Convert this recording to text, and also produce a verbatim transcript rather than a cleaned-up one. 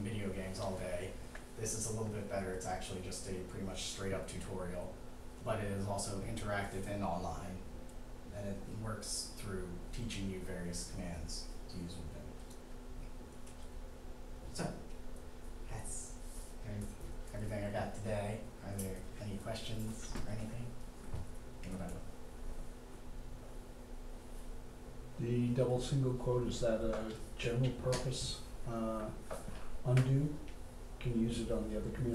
video games all day. This is a little bit better. It's actually just a pretty much straight up tutorial, but it is also interactive and online, and it works through teaching you various commands to use with them. So that's everything I got today. Are there any questions or anything? The double single quote, is that a general purpose uh, undo? Can you use it on the other commands?